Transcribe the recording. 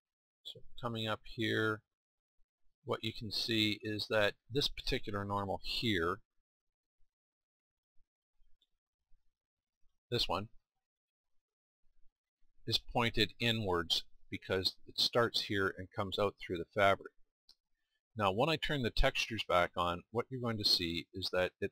So coming up here, what you can see is that this particular normal here, this one, is pointed inwards because it starts here and comes out through the fabric. Now when I turn the textures back on, what you're going to see is that it